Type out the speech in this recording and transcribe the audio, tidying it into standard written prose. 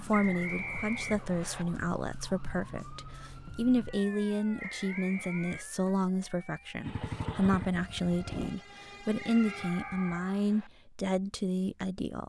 Conformity would quench the thirst for new outlets were perfect, even if alien achievements in this, so long as perfection had not been actually attained, would indicate a mind dead to the ideal.